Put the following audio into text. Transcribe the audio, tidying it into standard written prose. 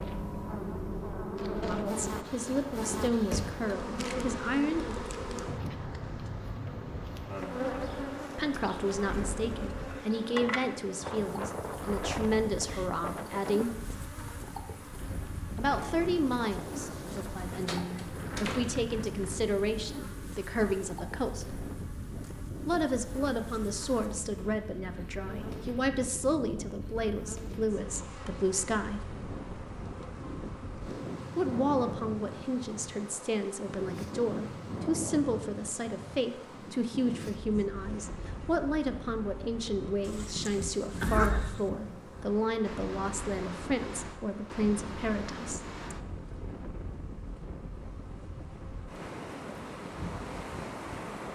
His lip of stone was curled. His iron... Pencroft was not mistaken, and he gave vent to his feelings in a tremendous hurrah, adding, "About 30 miles, replied the engineer, if we take into consideration the curvings of the coast." Blood of his blood upon the sword stood red but never dry. He wiped it slowly till the blade was blue as the blue sky. What wall upon what hinges turned stands open like a door, too simple for the sight of faith, too huge for human eyes? What light upon what ancient ways shines to a far-off floor, the line of the lost land of France, or the plains of paradise?